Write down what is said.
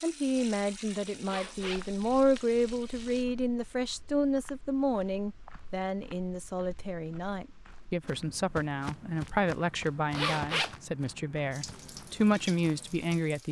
and he imagined that it might be even more agreeable to read in the fresh stillness of the morning than in the solitary night. "Give her some supper now, and a private lecture by and by," said Mr. Bear, too much amused to be angry at the